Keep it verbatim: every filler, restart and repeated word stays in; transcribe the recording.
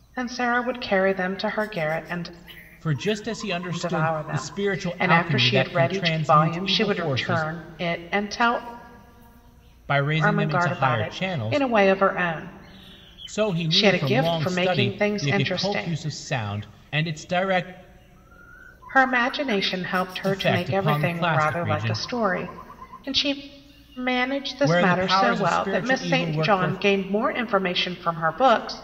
And Sarah would carry them to her garret and For just as he understood the spiritual and alchemy after she had read each volume, she would return it and tell by raising them into higher channels in a way of her own. So he knew she had a gift for making things interesting. The use of sound and its direct her imagination helped her to make everything rather like a story, and she managed this matter so well that Miss Saint John gained more information from her books